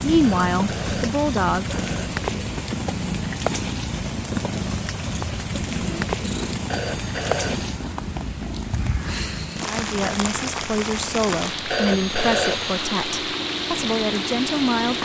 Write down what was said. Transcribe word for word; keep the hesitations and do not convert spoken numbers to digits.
Meanwhile, the bulldog, idea of Missus Poyser's solo in an impressive quartet, possible at a gentle, mild